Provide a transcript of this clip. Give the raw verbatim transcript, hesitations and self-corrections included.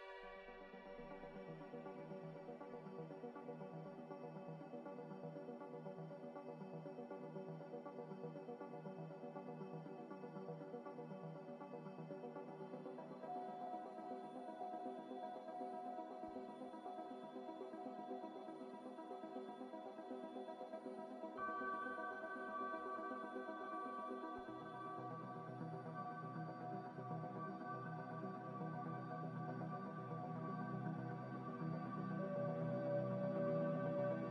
(no speech)